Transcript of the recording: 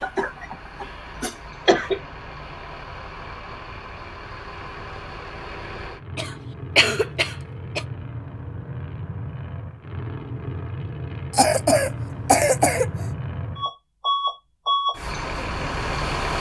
(no speech)